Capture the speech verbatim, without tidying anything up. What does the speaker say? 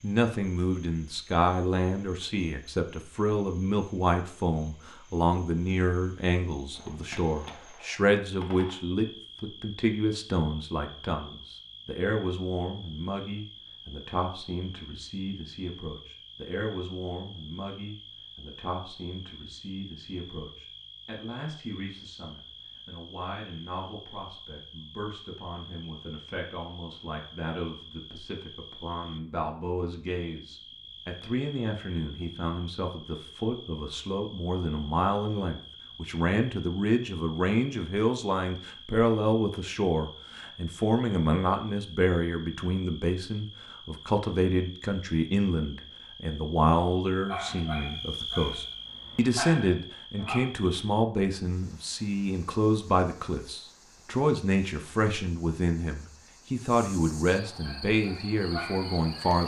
Nothing moved in sky, land, or sea except a frill of milk-white foam along the nearer angles of the shore, shreds of which licked the contiguous stones like tongues. The air was warm and muggy, and the top seemed to recede as he approached. The air was warm and muggy, and the top seemed to recede as he approached. At last he reached the summit, and a wide and novel prospect burst upon him with an effect almost like that of the Pacific upon Balboa's gaze. At three in the afternoon he found himself at the foot of a slope more than a mile in length, which ran to the ridge of a range of hills lying parallel with the shore, and forming a monotonous barrier between the basin of cultivated country inland and the wilder scenery of the coast. He descended and came to a small basin of sea enclosed by the cliffs. Troy's nature freshened within him. He thought he would rest and bathe here before going farther.